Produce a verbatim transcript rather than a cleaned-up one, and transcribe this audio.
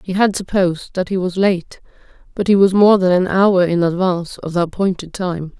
He had supposed that he was late, but he was more than an hour in advance of the appointed time.